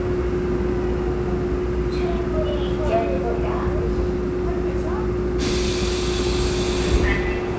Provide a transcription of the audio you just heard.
(no speech)